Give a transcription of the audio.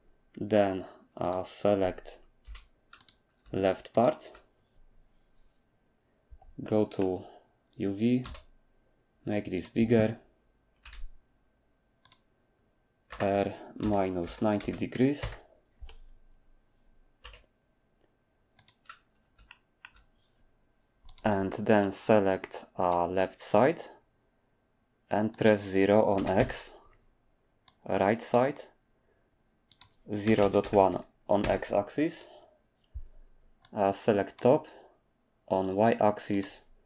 Then select left part, go to UV, make this bigger, R minus 90 degrees, and then select left side and press 0 on X, right side, 0.1 on X axis, select top, on Y axis